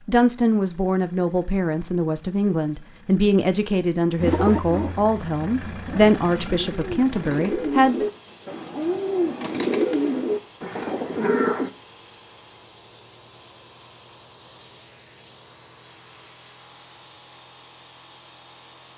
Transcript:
Dunstan was born of noble parents in the west of England, and being educated under his uncle, Aldhelm, then Archbishop of Canterbury, had